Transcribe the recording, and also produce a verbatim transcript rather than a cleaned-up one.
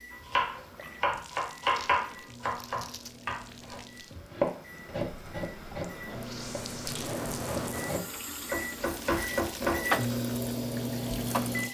(no speech)